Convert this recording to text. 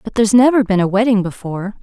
But there's never been a wedding before.